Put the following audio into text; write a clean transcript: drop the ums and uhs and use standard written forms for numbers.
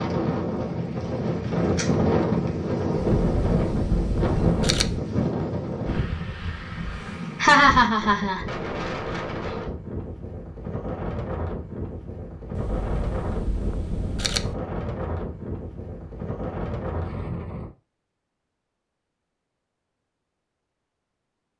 Hahaha.